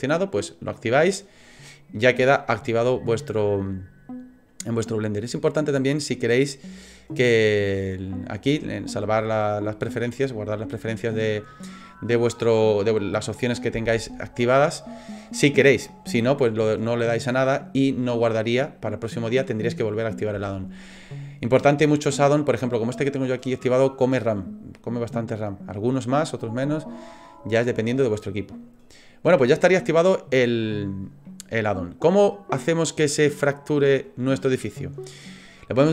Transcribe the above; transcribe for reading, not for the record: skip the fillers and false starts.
accionado, pues lo activáis. Ya queda activado en vuestro Blender. Es importante también, si queréis, que aquí salvar las preferencias, guardar las preferencias de las opciones que tengáis activadas, si queréis. Si no, pues no le dais a nada y no guardaría. Para el próximo día tendríais que volver a activar el addon. Importante, muchos addon, por ejemplo, como este que tengo yo aquí activado, come RAM, come bastante RAM. Algunos más, otros menos, ya es dependiendo de vuestro equipo. Bueno, pues ya estaría activado el addon. ¿Cómo hacemos que se fracture nuestro edificio? Le podemos